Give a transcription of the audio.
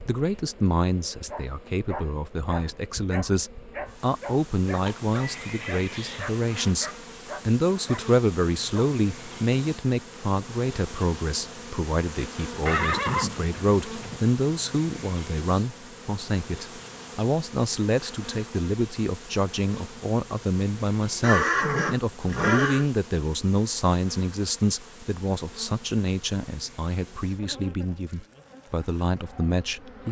The greatest minds, as they are capable of the highest excellences, are open likewise to the greatest aberrations, and those who travel very slowly may yet make far greater progress, provided they keep always to the straight road, than those who, while they run, forsake it. I was thus led to take the liberty of judging of all other men by myself, and of concluding that there was no science in existence that was of such a nature as I had previously been given. By the light of the match he